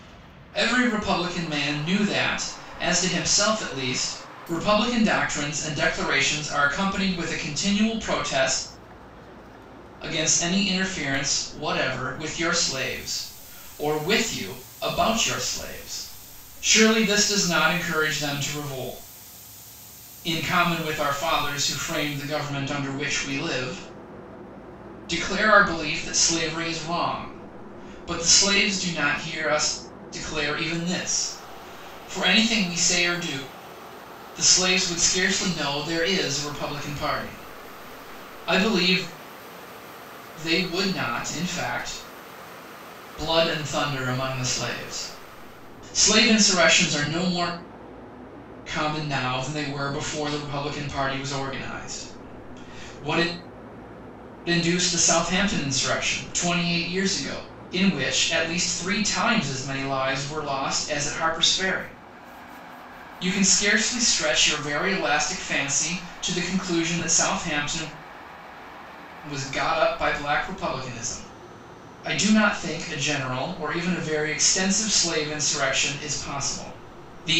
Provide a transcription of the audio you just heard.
Every Republican man knew that, as to himself at least, Republican doctrines and declarations are accompanied with a continual protest against any interference whatever with your slaves, or with you about your slaves. Surely this does not encourage them to revolt. In common with our fathers who framed the government under which we live, declare our belief that slavery is wrong. But the slaves do not hear us declare even this. For anything we say or do, the slaves would scarcely know there is a Republican Party. I believe they would not, in fact, blood and thunder among the slaves. Slave insurrections are no more common now than they were before the Republican Party was organized. What it induced the Southampton insurrection 28 years ago, in which at least 3 times as many lives were lost as at Harper's Ferry. You can scarcely stretch your very elastic fancy to the conclusion that Southampton was got up by black republicanism. I do not think a general or even a very extensive slave insurrection is possible.